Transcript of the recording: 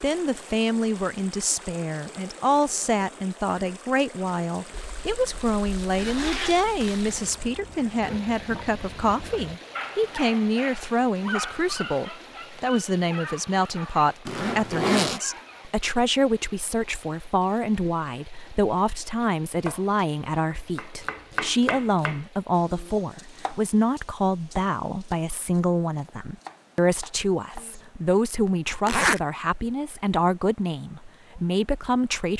Then the family were in despair, and all sat and thought a great while. It was growing late in the day, and Mrs. Peterkin hadn't had her cup of coffee. He came near throwing his crucible, that was the name of his melting pot, at their heads. A treasure which we search for far and wide, though oft times it is lying at our feet. She alone, of all the four, was not called thou by a single one of them. Dearest to us, those whom we trust with our happiness and our good name, may become traitors